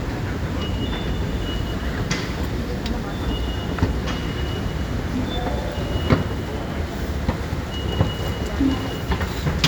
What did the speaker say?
(no speech)